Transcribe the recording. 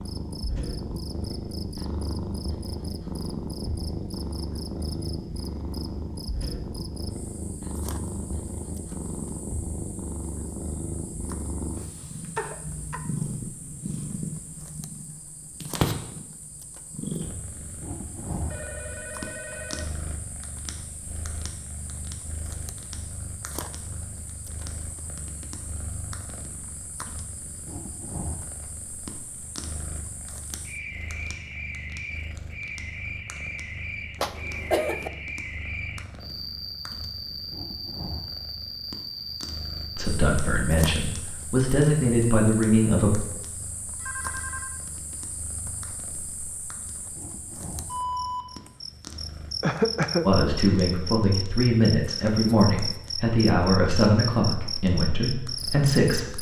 Dunfern Mansion was designated by the ringing of a was to ring fully 3 minutes every morning at the hour of 7 o'clock in winter and 6